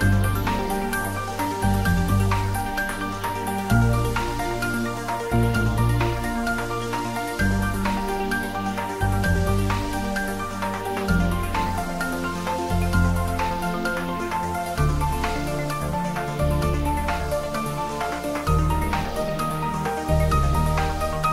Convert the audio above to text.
(no speech)